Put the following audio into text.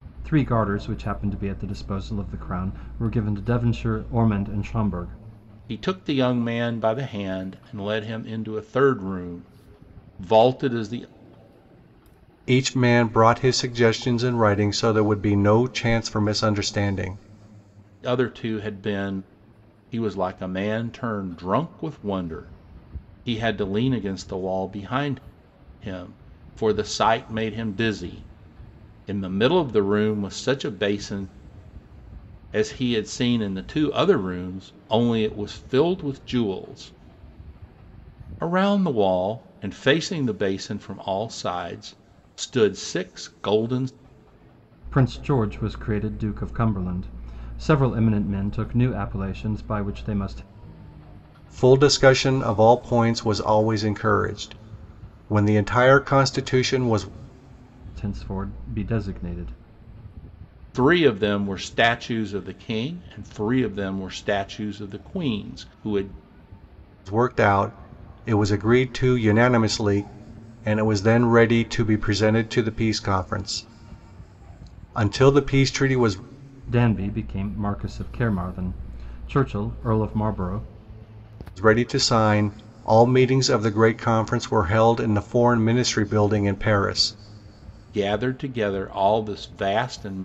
3 garters, which happened to be at the disposal of the crown, were given to Devonshire, Ormond, and Schomberg. He took the young man by the hand and led him into a third room, vaulted as the... Each man brought his suggestions in writing so there would be no chance for misunderstanding. The other 2 had been, he was like a man turned drunk with wonder. He had to lean against the wall behind him, for the sight made him dizzy. In the middle of the room was such a basin as he had seen in the 2 other rooms, only it was filled with jewels. Around the wall, and facing the basin from all sides, stood 6 golden... Prince George was created Duke of Cumberland. Several eminent men took new appellations by which they must... Full discussion of all points was always encouraged. When the entire Constitution was henceforth be designated. 3 of them were statues of the king, and 3 of them were statues of the queens, who had worked out. It was agreed to unanimously, and it was then ready to be presented to the peace conference. Until the peace treaty was... Danby became Marquess of Carmarthen. Churchill, Earl of Marlborough, was ready to sign. All meetings of the great conference were held in the Foreign Ministry building in Paris. Gathered together all this vast and